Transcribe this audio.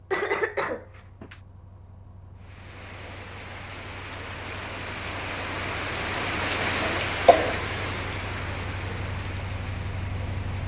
(no speech)